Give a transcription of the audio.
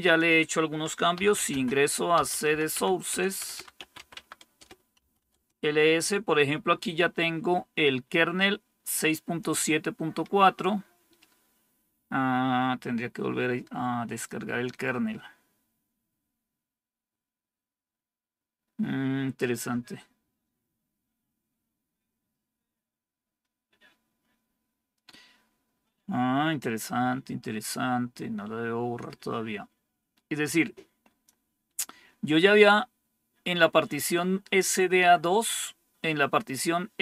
Ya le he hecho algunos cambios. Si ingreso a CD Sources, LS, por ejemplo, aquí ya tengo el kernel 6.7.4. Tendría que volver a descargar el kernel. Interesante. Interesante. No lo debo borrar todavía. Es decir, yo ya había en la partición SDA2, en la partición